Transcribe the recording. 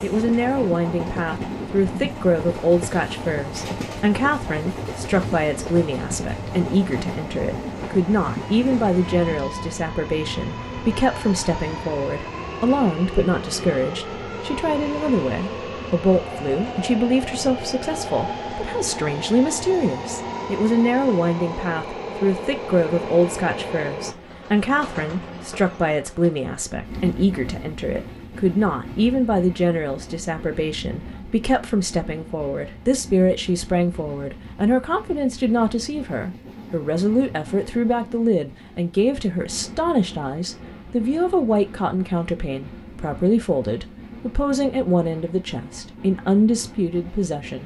It was a narrow, winding path through a thick grove of old Scotch firs, and Catherine, struck by its gloomy aspect and eager to enter it, could not, even by the general's disapprobation, be kept from stepping forward. Alarmed, but not discouraged, she tried it another way. A bolt flew, and she believed herself successful, but how strangely mysterious! It was a narrow, winding path through a thick grove of old Scotch firs, and Catherine, struck by its gloomy aspect and eager to enter it, could not, even by the general's disapprobation, be kept from stepping forward. This spirit she sprang forward, and her confidence did not deceive her. Her resolute effort threw back the lid, and gave to her astonished eyes the view of a white cotton counterpane, properly folded, reposing at one end of the chest, in undisputed possession.